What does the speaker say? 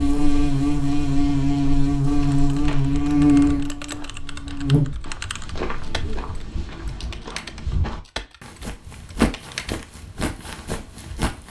(no speech)